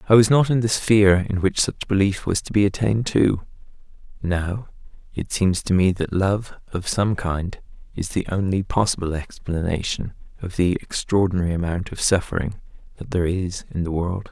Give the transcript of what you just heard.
I was not in the sphere in which such belief was to be attained to. Now, it seems to me that love of some kind is the only possible explanation of the extraordinary amount of suffering that there is in the world.